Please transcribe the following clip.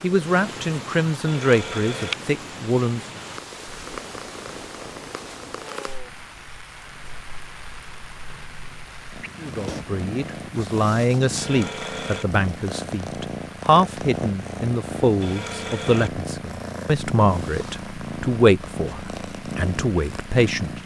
He was wrapped in crimson draperies of thick woolen. Rudolf Brede was lying asleep at the banker's feet, half hidden in the folds of the leopard skin. Miss Margaret to wait for her, and to wait patiently.